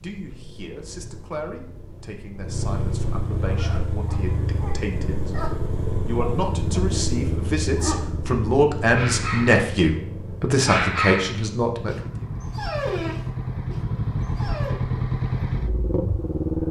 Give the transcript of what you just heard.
Do you hear, Sister Clary? Taking their silence for approbation of what he had dictated. You are not to receive visits from Lord M's nephew, but this application has not met with you.